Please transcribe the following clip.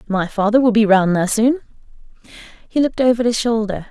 My father will be round there soon." He looked over his shoulder